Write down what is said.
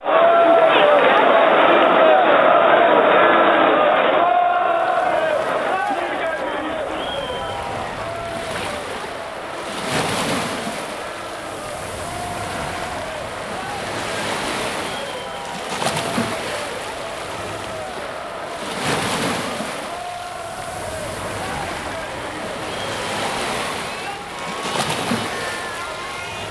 (no speech)